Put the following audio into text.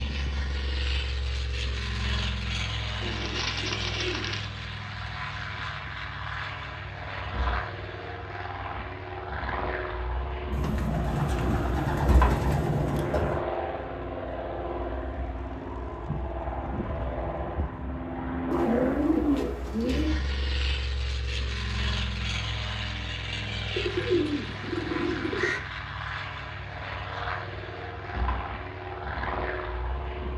(no speech)